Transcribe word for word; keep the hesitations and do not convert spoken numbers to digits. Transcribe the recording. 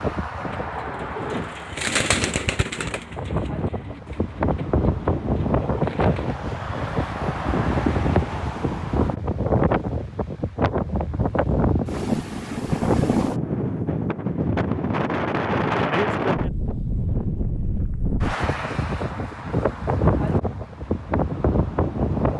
(no speech)